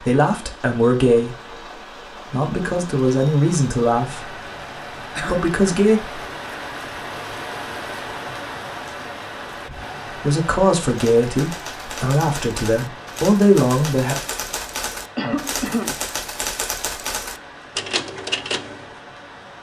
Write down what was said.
They laughed and were gay. Not because there was any reason to laugh, but because gay was a cause for gaiety and laughter to them. All day long they had